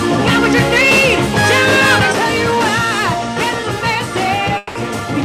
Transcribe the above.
(no speech)